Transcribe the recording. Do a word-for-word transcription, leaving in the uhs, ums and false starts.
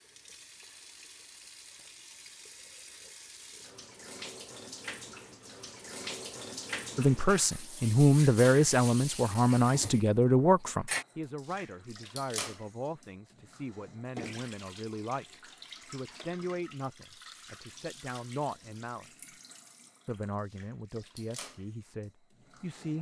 living person in whom the various elements were harmonized together to work from. He is a writer who desires above all things to see what men and women are really like, to extenuate nothing, and to set down naught in malice. Of an argument with Dostoevsky, he said, "You see,